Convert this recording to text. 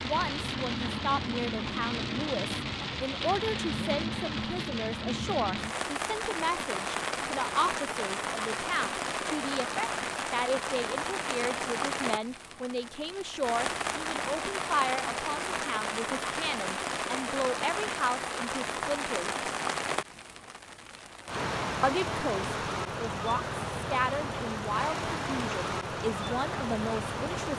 Once, when he stopped near the town of Lewis, in order to send some prisoners ashore, he sent a message to the officers of the town to the effect that if they interfered with his men when they came ashore, he would open fire upon the town with his cannon and blow every house into splinters. Rugged coast, with rocks scattered in wild confusion, is one of the most interesting